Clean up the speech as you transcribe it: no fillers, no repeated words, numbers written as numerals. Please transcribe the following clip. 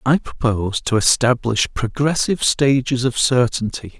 I propose to establish progressive stages of certainty